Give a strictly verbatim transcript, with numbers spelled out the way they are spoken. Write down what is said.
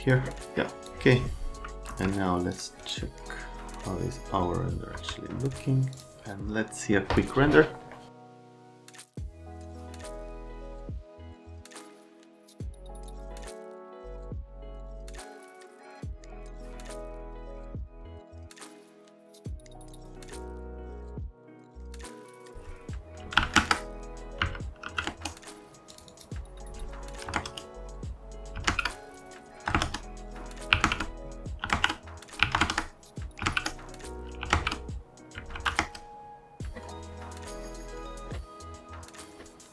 Here, yeah, okay. And now let's check how is our render actually looking. And let's see a quick render.